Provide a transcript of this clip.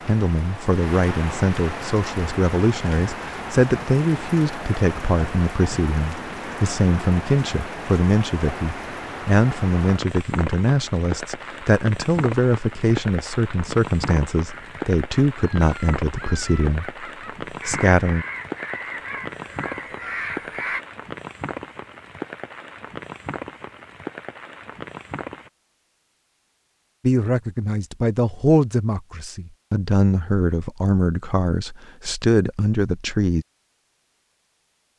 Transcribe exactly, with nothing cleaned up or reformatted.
Hendelman, for the right and center socialist revolutionaries, said that they refused to take part in the Presidium. The same from Kincher, for the Mensheviki, and from the Mensheviki internationalists, that until the verification of certain circumstances, they too could not enter the Presidium. Scattering be recognized by the whole democracy. A dun herd of armored cars stood under the trees.